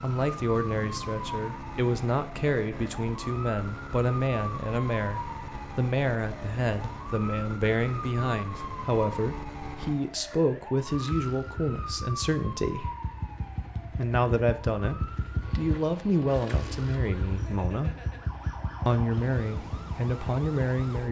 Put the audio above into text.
Unlike the ordinary stretcher, it was not carried between two men, but a man and a mare. The mare at the head, the man bearing behind. However, he spoke with his usual coolness and certainty. "And now that I've done it, do you love me well enough to marry me, Mona? On your marrying, and upon your marrying